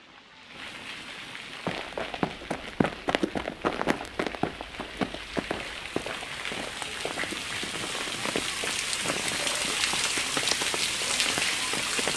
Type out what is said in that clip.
(no speech)